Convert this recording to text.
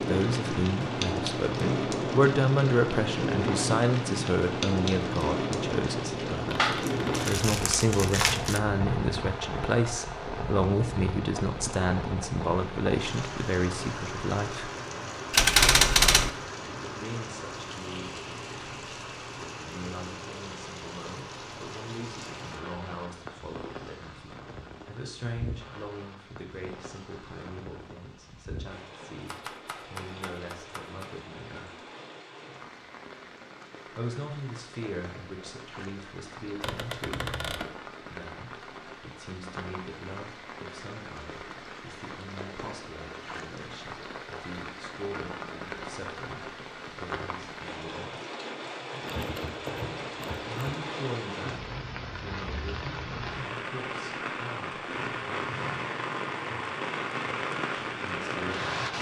those of whom I have spoken, were dumb under oppression, and whose silence is heard only of God who chose his brother. There is not a single wretched man in this wretched place, along with me, who does not stand in symbolic relation to the very secret of life. A strange longing for the great simple primeval things, such as the sea, and no less but love with me. I was not in the sphere in which such relief was to be attained to. Now, it seems to me that love of some kind is the only possible explanation of the extraordinary suffering that is in the world. I'm falling back to my living books.